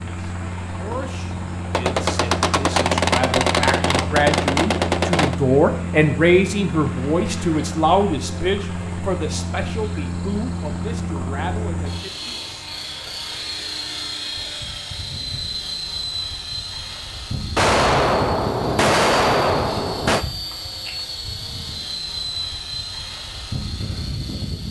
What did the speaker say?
Gradually to the door and raising her voice to its loudest pitch for the specialty food of Mr. Rattle in the kitchen.